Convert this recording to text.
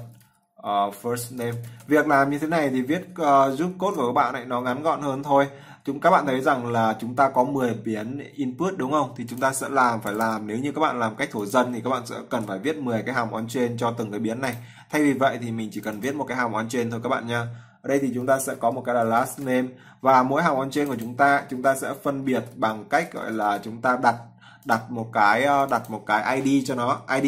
first name. Việc làm như thế này thì viết giúp code của các bạn này nó ngắn gọn hơn thôi. Các bạn thấy rằng là chúng ta có 10 biến input đúng không? Thì chúng ta sẽ phải làm nếu như các bạn làm cách thổ dân thì các bạn sẽ cần phải viết 10 cái hàm on chain cho từng cái biến này. Thay vì vậy thì mình chỉ cần viết một cái hàm on chain thôi các bạn nha. Ở đây thì chúng ta sẽ có một cái là last name, và mỗi hàm on chain của chúng ta sẽ phân biệt bằng cách gọi là chúng ta đặt một cái ID cho nó. ID